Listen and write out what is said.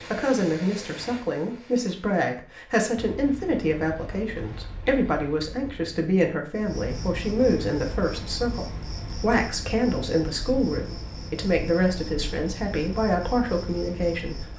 A cousin of Mr. Suckling, Mrs. Bragg, has such an infinity of applications, everybody was anxious to be in her family, for she moves in the first circle. Wax candles in the schoolroom! to make the rest of his friends happy by a partial communication.